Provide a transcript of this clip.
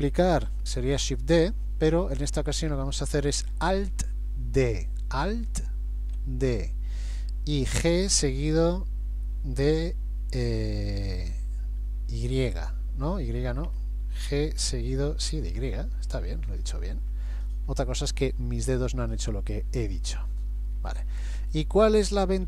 multiplicar sería Shift D, pero en esta ocasión lo que vamos a hacer es Alt D, y G seguido de Y, ¿no? Y no, G seguido, sí, de Y, está bien, lo he dicho bien. Otra cosa es que mis dedos no han hecho lo que he dicho. Vale. ¿Y cuál es la ventaja?